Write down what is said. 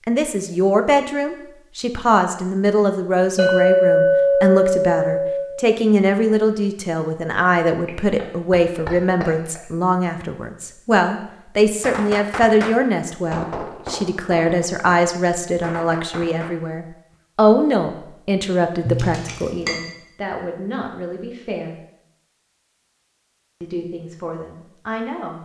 And this is your bedroom?" She paused in the middle of the rose and gray room and looked about her, taking in every little detail with an eye that would put it away for remembrance long afterwards. "Well, they certainly have feathered your nest well," she declared as her eyes rested on the luxury everywhere. "Oh no," interrupted the practical Eden. "That would not really be fair to do things for them." "I know.